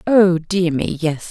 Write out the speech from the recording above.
Oh, dear me, yes.